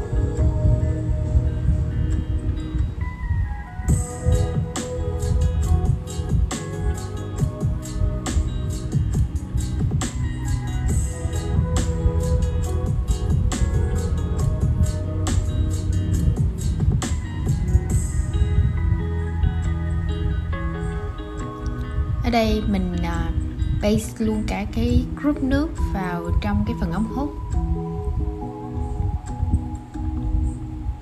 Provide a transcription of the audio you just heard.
Ở đây mình base luôn cả cái group nước vào trong cái phần ống hút.